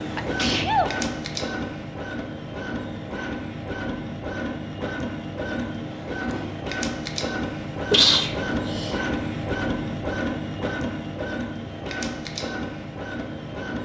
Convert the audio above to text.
(no speech)